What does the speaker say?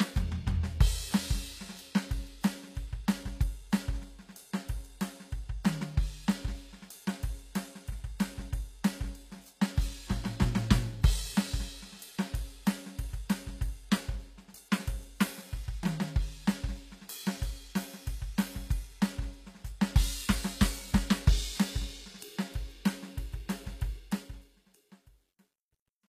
(no speech)